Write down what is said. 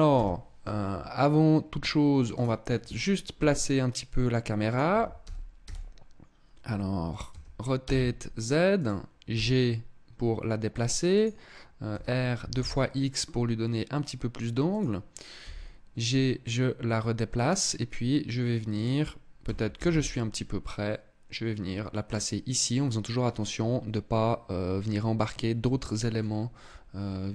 Alors, avant toute chose, on va peut-être juste placer un petit peu la caméra. Alors, rotate Z, G pour la déplacer, R 2 fois X pour lui donner un petit peu plus d'angle. G, je la redéplace et puis je vais venir, peut-être que je suis un petit peu près, je vais venir la placer ici en faisant toujours attention de ne pas venir embarquer d'autres éléments